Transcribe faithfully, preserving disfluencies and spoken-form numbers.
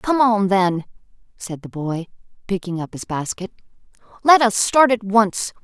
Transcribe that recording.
"Come on, then," said the boy, picking up his basket. "Let us start at once.